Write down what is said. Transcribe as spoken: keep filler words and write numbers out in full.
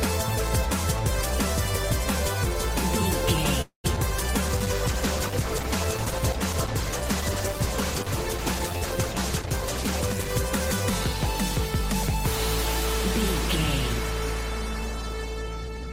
(no speech)